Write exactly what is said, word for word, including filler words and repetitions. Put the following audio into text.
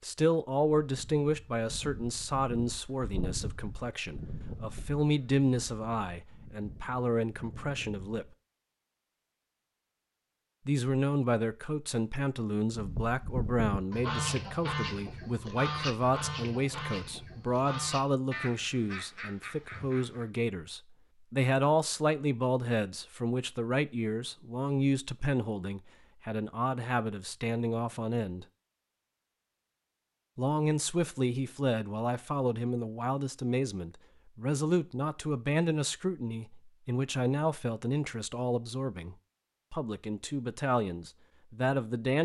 Still, all were distinguished by a certain sodden swarthiness of complexion, a filmy dimness of eye, and pallor and compression of lip. These were known by their coats and pantaloons of black or brown, made to sit comfortably, with white cravats and waistcoats, broad, solid-looking shoes, and thick hose or gaiters. They had all slightly bald heads, from which the right ears, long used to pen-holding, had an odd habit of standing off on end. Long and swiftly he fled, while I followed him in the wildest amazement, resolute not to abandon a scrutiny in which I now felt an interest all-absorbing. Public in two battalions, that of the Dan